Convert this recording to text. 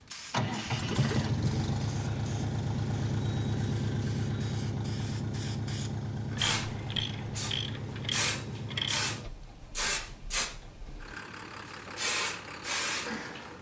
(no speech)